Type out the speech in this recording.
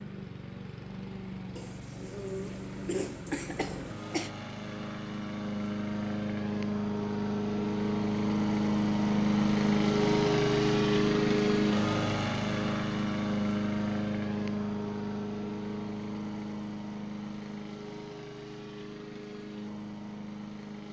(no speech)